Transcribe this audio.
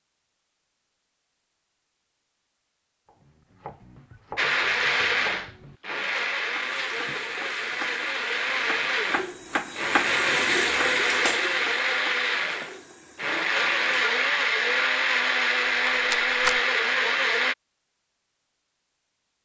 (no speech)